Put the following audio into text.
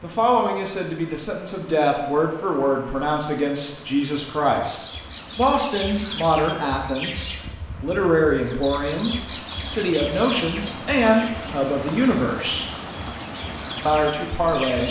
The following is said to be the sentence of death, word for word, pronounced against Jesus Christ. Boston, modern Athens, literary emporium, city of notions, and hub of the universe. Prior to parlay.